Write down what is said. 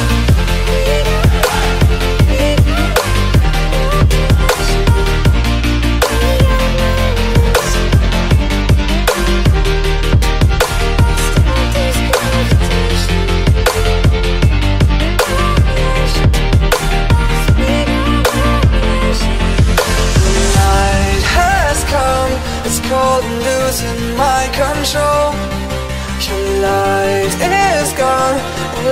Losing my control. Your light is gone.